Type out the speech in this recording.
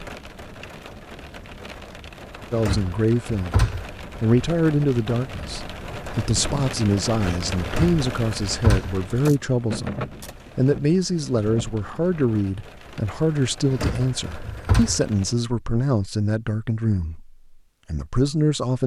themselves in gray film and retired into the darkness, that the spots in his eyes and the pains across his head were very troublesome, and that Maisie's letters were hard to read and harder still to answer. These sentences were pronounced in that darkened room, and the prisoners often